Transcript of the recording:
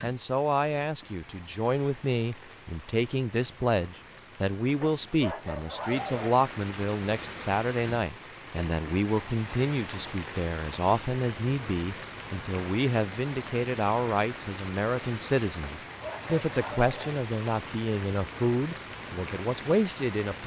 And so I ask you to join with me in taking this pledge that we will speak on the streets of Lockmanville next Saturday night, and that we will continue to speak there as often as need be until we have vindicated our rights as American citizens. If it's a question of there not being enough food, look at what's wasted in a